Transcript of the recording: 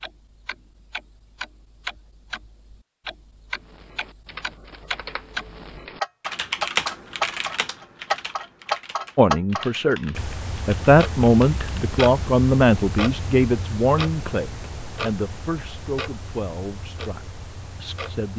Warning for certain. At that moment, the clock on the mantelpiece gave its warning click, and the first stroke of 12 struck, said